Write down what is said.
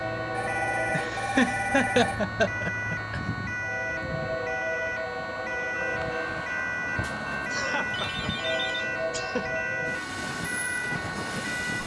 (no speech)